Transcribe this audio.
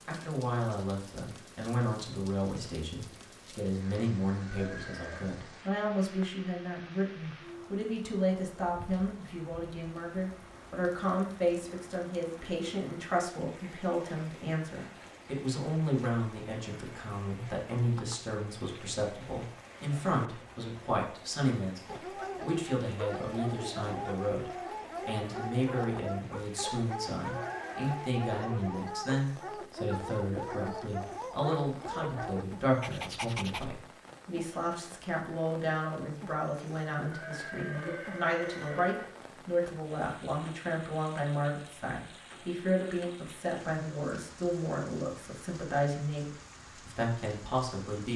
After a while I left them and went on to the railway station to get as many morning papers as I could. I almost wish you had not written. Would it be too late to stop him if you wrote again, Margaret? But her calm face fixed on his, patient and trustful, compelled him to answer. It was only round the edge of the common that any disturbance was perceptible. In front was a quiet, sunny landscape, a wheat field ahead on either side of the road, and the Maybury Inn with its swinging sign. Ain't they got any minutes then? Said a third abruptly, a little contemplative, darker, and smoking a pipe. He slouched his cap low down over his brow as he went out into the street, and looked neither to the right nor to the left while he tramped along by Margaret's side. He feared being upset by the words, still more in the looks of sympathizing neighbors. That can't possibly be.